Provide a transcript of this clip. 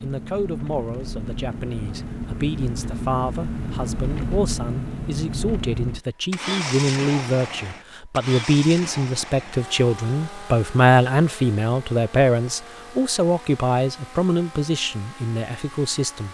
In the code of morals of the Japanese, obedience to father, husband or son is exalted into the chiefly womanly virtue, but the obedience and respect of children, both male and female, to their parents also occupies a prominent position in their ethical system.